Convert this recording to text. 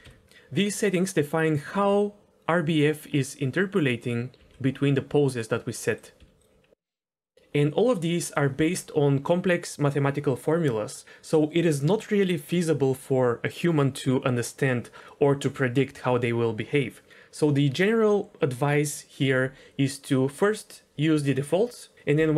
These settings define how RBF is interpolating between the poses that we set. And all of these are based on complex mathematical formulas, so it is not really feasible for a human to understand or to predict how they will behave. So the general advice here is to first use the defaults, and then